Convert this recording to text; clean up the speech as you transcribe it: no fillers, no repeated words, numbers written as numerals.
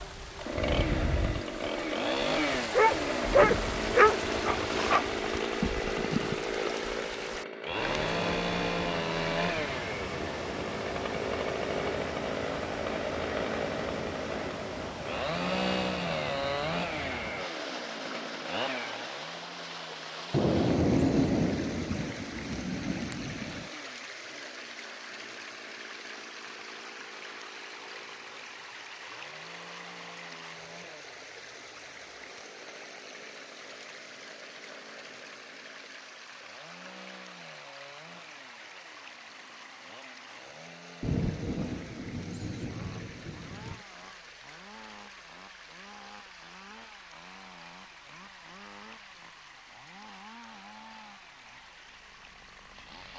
(no speech)